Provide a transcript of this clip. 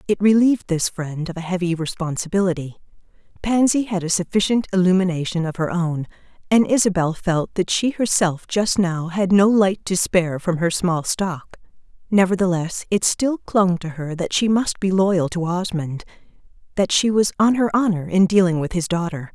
It relieved this friend of a heavy responsibility. Pansy had a sufficient illumination of her own, and Isabel felt that she herself just now had no light to spare from her small stock. Nevertheless, it still clung to her that she must be loyal to Osmond, that she was on her honor in dealing with his daughter.